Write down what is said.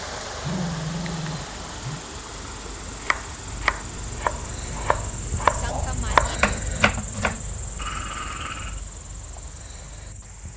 (no speech)